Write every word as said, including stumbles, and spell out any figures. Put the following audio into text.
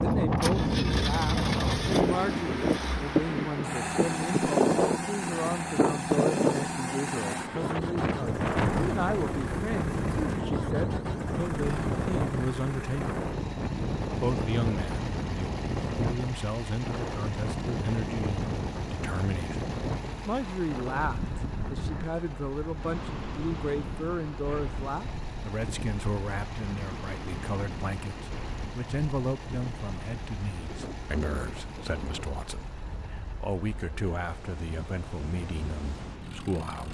Then they bolted it out. Then Margie will be the ones that put in both these are arms around Doris and Gabriel. Presently, you and I will be friends, she said. But the king was Undertaker. Both the young men threw themselves into the contest with energy and determination. Marjorie laughed as she patted the little bunch of blue-gray fur in Dora's lap. The Redskins were wrapped in their brightly colored blankets, which enveloped them from head to knees. My nerves, said Mister Watson. A week or two after the eventful meeting in the schoolhouse,